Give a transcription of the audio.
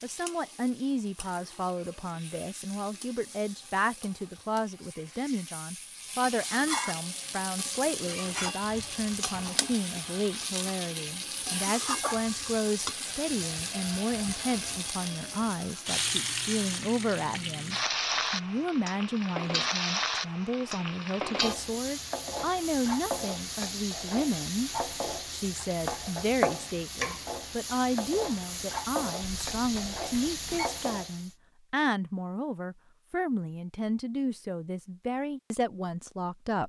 A somewhat uneasy pause followed upon this, and while Hubert edged back into the closet with his demijohn, Father Anselm frowned slightly as his eyes turned upon the scene of late hilarity. And as his glance grows steadier and more intense upon your eyes that keep stealing over at him, can you imagine why his hand trembles on the hilt of his sword? "I know nothing of weak women," she said, very stately, "but I do know that I am strong enough to meet this dragon, and, moreover, firmly intend to do so this very is at once locked up.